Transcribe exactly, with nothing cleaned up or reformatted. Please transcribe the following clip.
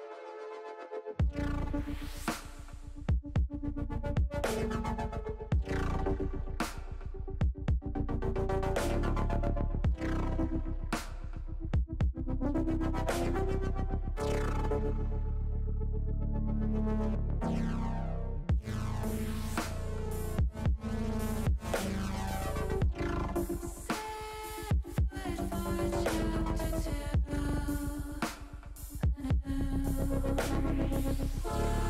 (no speech)